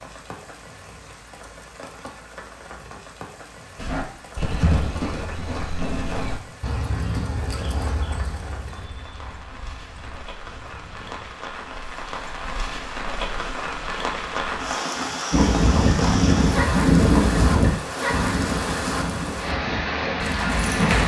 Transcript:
(no speech)